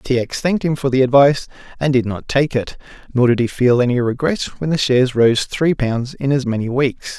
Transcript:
TX thanked him for the advice and did not take it, nor did he feel any regret when the shares rose £3 in as many weeks.